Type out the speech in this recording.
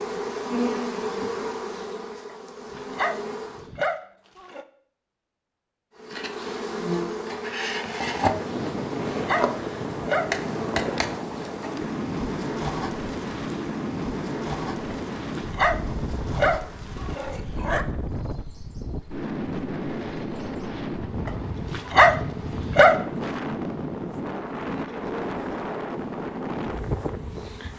(no speech)